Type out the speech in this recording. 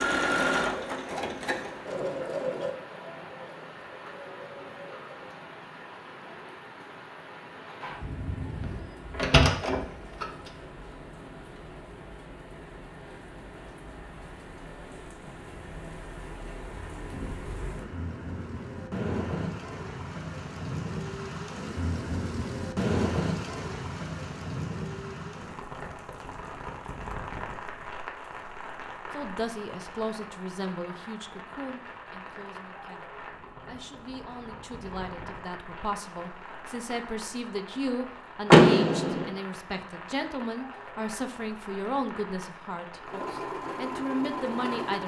Duzzy as closer to resemble a huge cocoon enclosing a cat. I should be only too delighted if that were possible, since I perceive that you, an aged and a respected gentleman, are suffering for your own goodness of heart, and to remit the money I